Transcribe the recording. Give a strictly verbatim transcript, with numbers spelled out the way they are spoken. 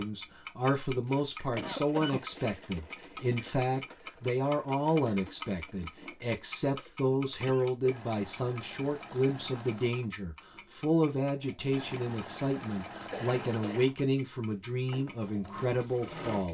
are for the most part so unexpected. In fact, they are all unexpected, except those heralded by some short glimpse of the danger, full of agitation and excitement, like an awakening from a dream of incredible fall.